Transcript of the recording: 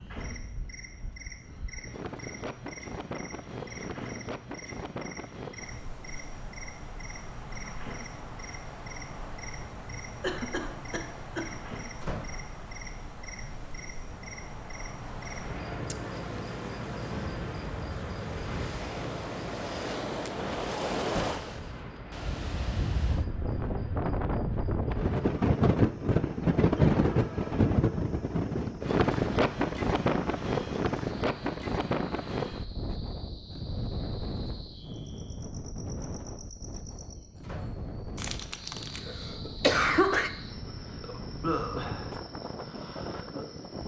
Ugh.